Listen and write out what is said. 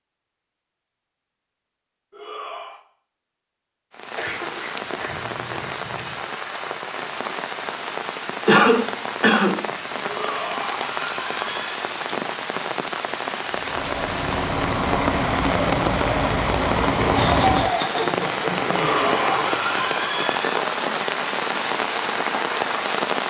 (no speech)